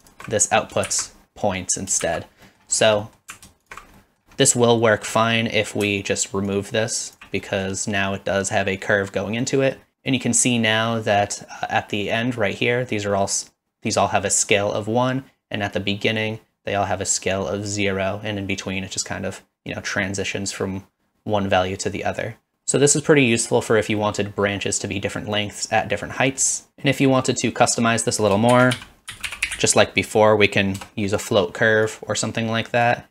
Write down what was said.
this outputs points instead. So this will work fine if we just remove this, because now it does have a curve going into it. And you can see now that at the end right here, these all have a scale of 1, and at the beginning, they all have a scale of 0, and in between it just kind of, transitions from one value to the other. So this is pretty useful for if you wanted branches to be different lengths at different heights. And if you wanted to customize this a little more, just like before, we can use a float curve or something like that.